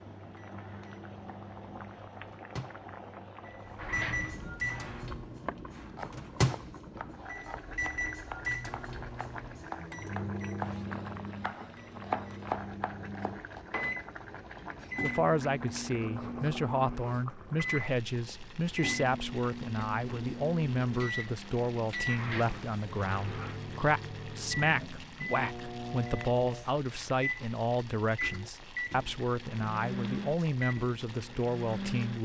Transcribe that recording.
So far as I could see, Mr. Hawthorne, Mr. Hedges, Mr. Sapsworth, and I were the only members of the Storwell team left on the ground. Crack, smack, whack went the balls out of sight in all directions. Sapsworth and I were the only members of the Storwell team